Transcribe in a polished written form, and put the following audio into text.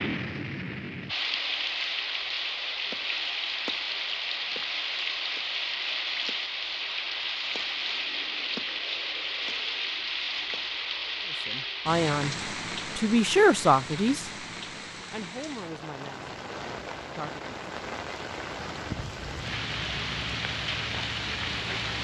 Ion. To be sure, Socrates. And Homer was my master. Socrates.